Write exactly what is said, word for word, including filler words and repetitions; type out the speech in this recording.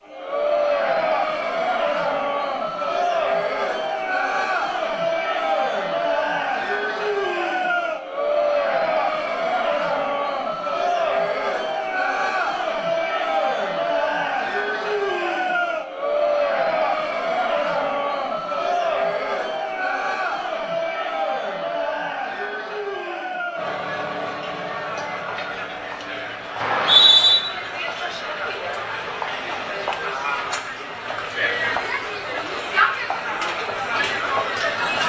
(no speech)